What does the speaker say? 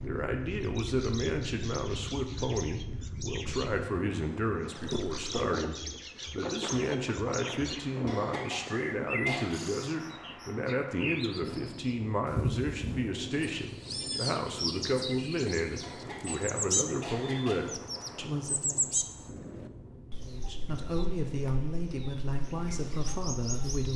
Their idea was that a man should mount a swift pony, well tried for his endurance before starting, that this man should ride 15 miles straight out into the desert, and that at the end of the 15 miles there should be a station, a house with a couple of men in it, who would have another pony ready. It was at last. Not only of the young lady, but likewise of her father, the widow